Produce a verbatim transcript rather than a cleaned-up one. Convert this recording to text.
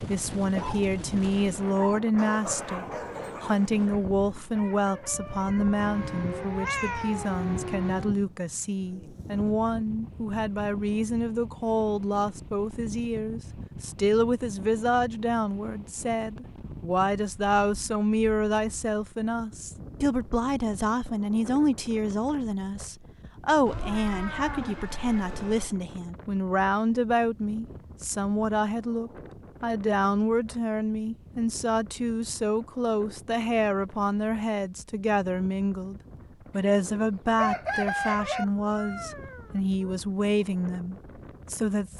This one appeared to me as Lord and Master, hunting the wolf and whelps upon the mountain for which the Pisans can not look a see, and one who had by reason of the cold lost both his ears, still with his visage downward, said, Why dost thou so mirror thyself in us? Gilbert Blythe does often, and he's only two years older than us. Oh, Anne, how could you pretend not to listen to him? When round about me, somewhat I had looked, I downward turned me, and saw two so close the hair upon their heads together mingled, but as of a bat their fashion was, and he was waving them, so that